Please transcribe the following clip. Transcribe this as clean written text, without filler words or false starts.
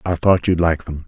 I thought you'd like them.